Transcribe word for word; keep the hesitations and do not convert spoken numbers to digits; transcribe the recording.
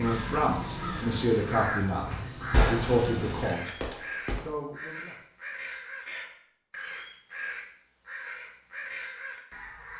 of France, Monsieur le Cardinal, retorted the Comte, though with less.